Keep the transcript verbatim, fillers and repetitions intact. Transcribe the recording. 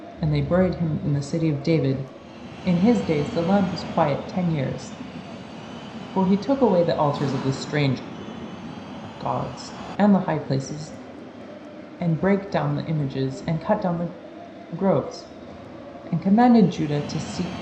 and they buried him in the city of David. In his days the land was quiet ten years. For he took away the altars of the strange gods and the high places, and brake down the images, and cut down the groves, and commanded Judah to seek